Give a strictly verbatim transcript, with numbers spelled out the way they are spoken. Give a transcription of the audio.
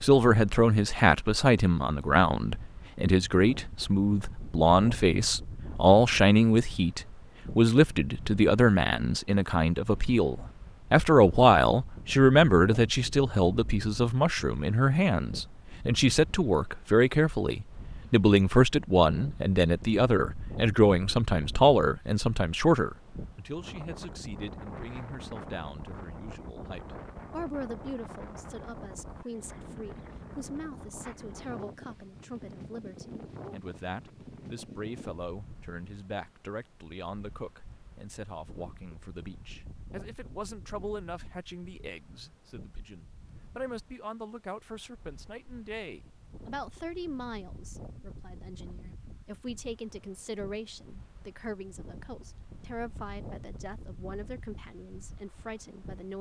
Silver had thrown his hat beside him on the ground, and his great, smooth, blond face, all shining with heat, was lifted to the other man's in a kind of appeal. After a while, she remembered that she still held the pieces of mushroom in her hands, and she set to work very carefully, nibbling first at one and then at the other, and growing sometimes taller and sometimes shorter, until she had succeeded in bringing herself down to her usual height. Barbara the Beautiful stood up as Queen set free, whose mouth is set to a terrible cock and a trumpet of liberty. And with that, this brave fellow turned his back directly on the cook, and set off walking for the beach. "As if it wasn't trouble enough hatching the eggs," said the pigeon. "But I must be on the lookout for serpents night and day." "About thirty miles, replied the engineer, "if we take into consideration the curvings of the coast." Terrified by the death of one of their companions, and frightened by the noise